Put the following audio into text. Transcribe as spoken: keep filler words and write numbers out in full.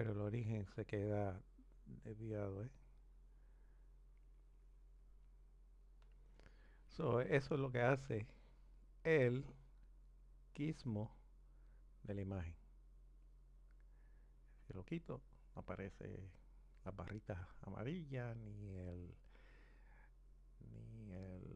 pero el origen se queda desviado, ¿eh? So, eso es lo que hace el quismo de la imagen. Si lo quito, no aparece las barritas amarillas ni el ni el